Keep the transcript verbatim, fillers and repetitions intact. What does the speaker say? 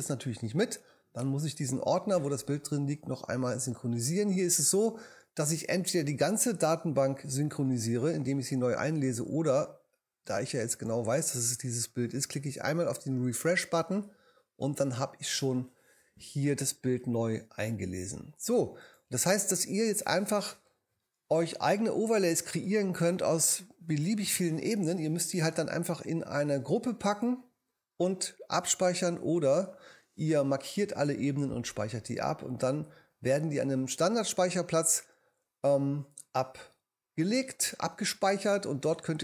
das natürlich nicht mit. Dann muss ich diesen Ordner, wo das Bild drin liegt, noch einmal synchronisieren. Hier ist es so, dass ich entweder die ganze Datenbank synchronisiere, indem ich sie neu einlese, oder, da ich ja jetzt genau weiß, dass es dieses Bild ist, klicke ich einmal auf den Refresh-Button und dann habe ich schon hier das Bild neu eingelesen. So, das heißt, dass ihr jetzt einfach euch eigene Overlays kreieren könnt aus beliebig vielen Ebenen. Ihr müsst die halt dann einfach in eine Gruppe packen und abspeichern, oder ihr markiert alle Ebenen und speichert die ab, und dann werden die an einem Standardspeicherplatz ähm, abgelegt, abgespeichert, und dort könnt ihr